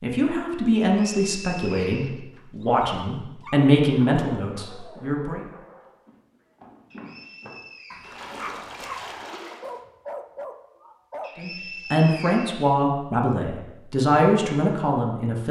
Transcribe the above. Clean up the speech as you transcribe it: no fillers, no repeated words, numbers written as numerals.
If you have to be endlessly speculating, watching, and making mental notes, your brain. And Francois Rabelais desires to run a column in a